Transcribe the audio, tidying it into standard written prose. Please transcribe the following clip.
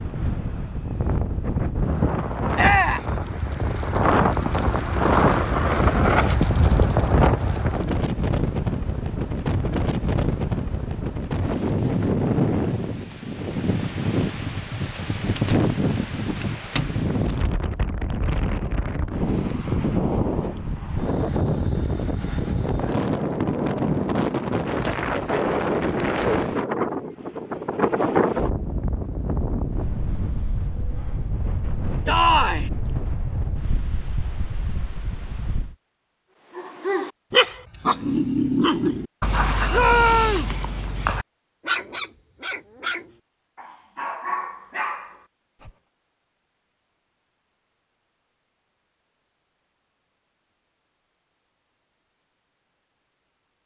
(no speech)